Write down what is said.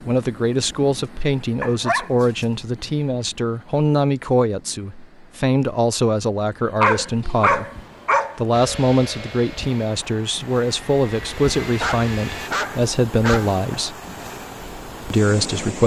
One of the greatest schools of painting owes its origin to the tea master Honnami Koyatsu, famed also as a lacquer artist and potter. The last moments of the great tea masters were as full of exquisite refinement as had been their lives. Dearest is requested.